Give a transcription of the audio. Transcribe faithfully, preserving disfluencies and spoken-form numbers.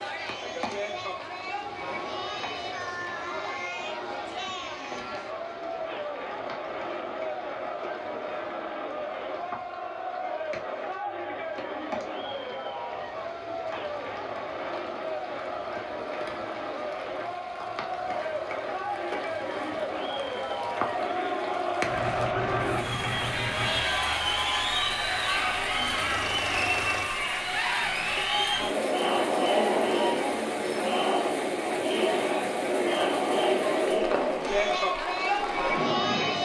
Yeah.